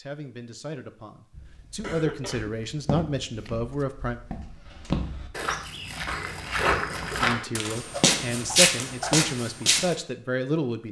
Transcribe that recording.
having been decided upon. 2 other considerations not mentioned above were of prime material, and second, its nature must be such that very little would be